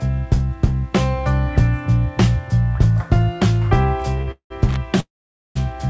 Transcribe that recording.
(no speech)